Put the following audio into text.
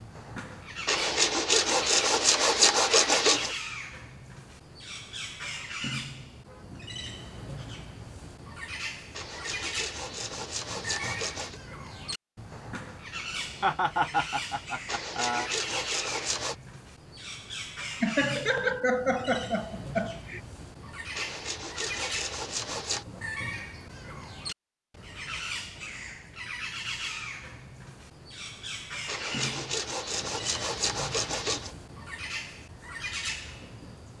(no speech)